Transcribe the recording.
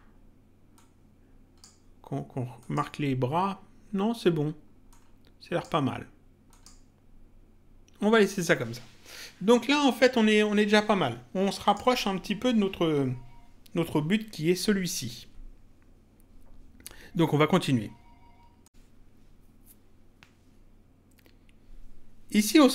Qu'on marque les bras. Non, c'est bon. Ça a l'air pas mal. On va laisser ça comme ça. Donc là, en fait, on est déjà pas mal. On se rapproche un petit peu de notre but qui est celui-ci. Donc on va continuer. Ici,